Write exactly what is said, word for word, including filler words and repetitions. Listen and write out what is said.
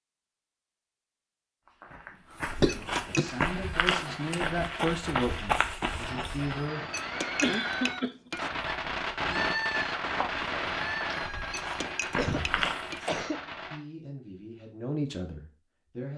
The sound of voices near that close to open. Did you see her? He and Vivi had known each other. There